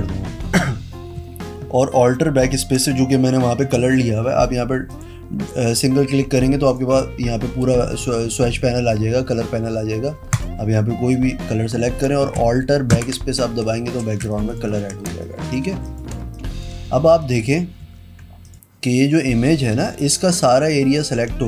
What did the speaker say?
और alter back space से जो कि मैंने वहाँ पे कलर लिया हुआ है, आप यहाँ पर सिंगल क्लिक करेंगे तो आपके पास यहाँ पे पूरा स्विच पैनल आ जाएगा, कलर पैनल आ जाएगा। अब यहाँ पे कोई भी कलर सेलेक्ट करें और ऑल्टर बैक स्पेस आप दबाएंगे तो बैकग्राउंड में कलर ऐड हो जाएगा। ठीक है, अब आप देखें कि ये जो इमेज है ना, इसका सारा एरिया सेलेक्ट हो